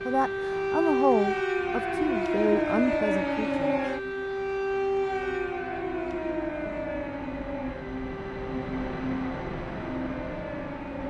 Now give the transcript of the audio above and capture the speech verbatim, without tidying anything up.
for that, on the whole, of two very unpleasant creatures.